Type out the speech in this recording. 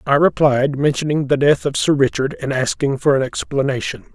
I replied, mentioning the death of Sir Richard and asking for an explanation.